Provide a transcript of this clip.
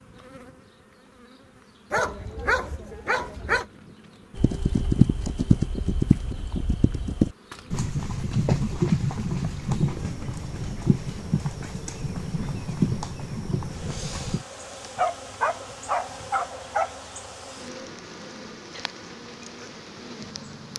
(no speech)